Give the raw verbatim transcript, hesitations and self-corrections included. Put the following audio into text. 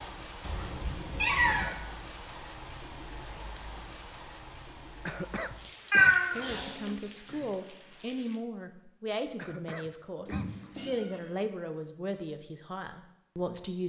Failed to come to school any more. We ate a good many, of course, feeling that a labourer was worthy of his hire. Wants to use